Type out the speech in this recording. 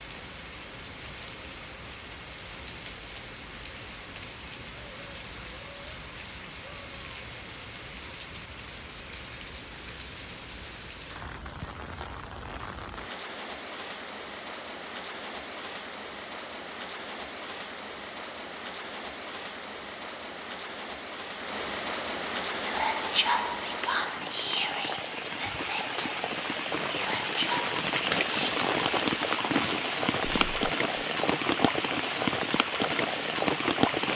Just begun hearing the sentence. You have just finished listening.